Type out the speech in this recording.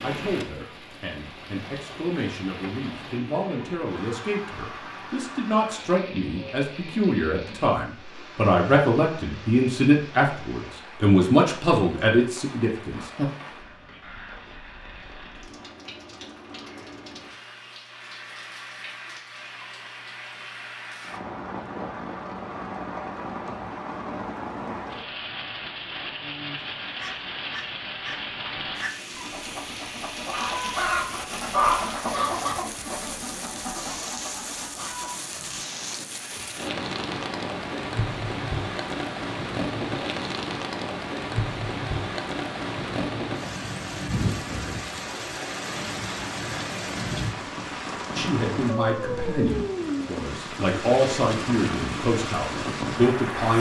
I told her, and an exclamation of relief involuntarily escaped her. This did not strike me as peculiar at the time, but I recollected the incident afterwards, and was much puzzled at its significance. She had been my companion, was, like all Siberian post houses, built of pine